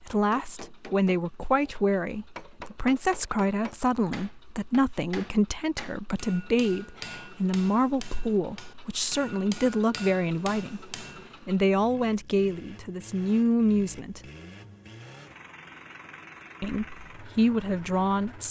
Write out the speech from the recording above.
At last, when they were quite weary, the princess cried out suddenly that nothing would content her but to bathe in the marble pool, which certainly did look very inviting, and they all went gaily to this new amusement. He would have drawn